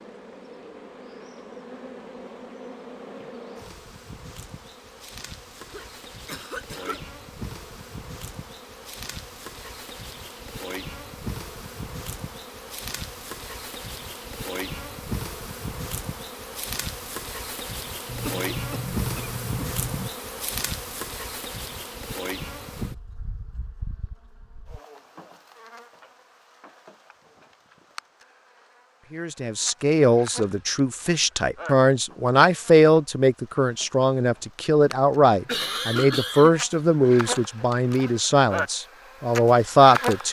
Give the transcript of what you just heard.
Appears to have scales of the true fish type. When I failed to make the current strong enough to kill it outright, I made the first of the moves which bind me to silence, although I thought that